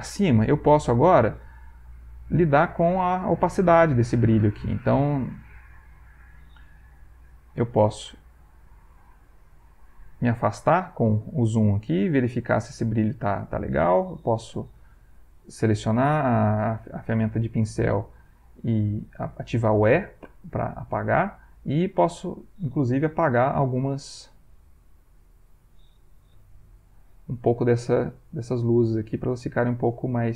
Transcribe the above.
acima, eu posso agora lidar com a opacidade desse brilho aqui. Então, eu posso me afastar com o zoom aqui, verificar se esse brilho tá legal. Eu posso selecionar a ferramenta de pincel e ativar o E para apagar. E posso, inclusive, apagar um pouco dessas luzes aqui para elas ficarem um pouco mais